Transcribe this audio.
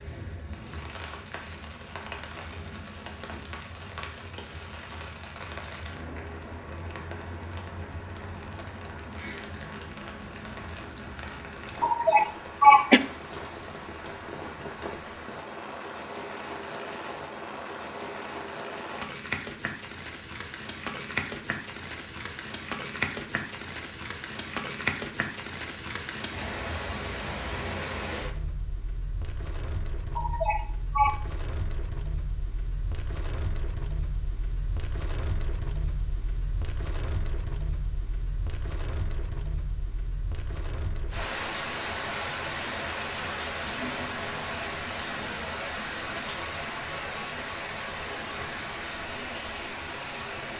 (no speech)